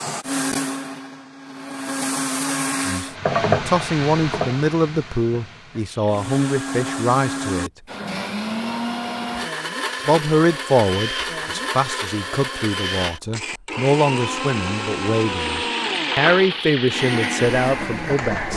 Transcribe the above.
And tossing one into the middle of the pool, he saw a hungry fish rise to it. Bob hurried forward as fast as he could through the water, no longer swimming but wading. Harry Feversham had set out from Quebec